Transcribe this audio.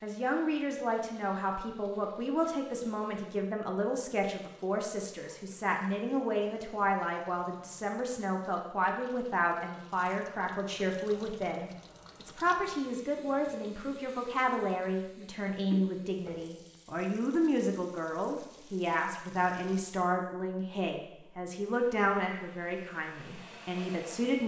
As young readers like to know how people look, we will take this moment to give them a little sketch of the 4 sisters who sat knitting away in the twilight while the December snow fell quietly without and the fire crackled cheerfully within. It's proper to use good words and improve your vocabulary, returned Amy with dignity. Are you the musical girl? He asked without any startling hey, as he looked down at her very kindly. Any that suited